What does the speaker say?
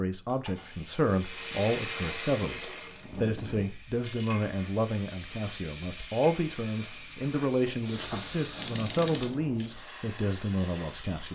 various objects concerned all occur severally. That is to say, Desdemona and Loving and Cassio must all be terms in the relation which subsists when Othello believes that Desdemona loves Cassio.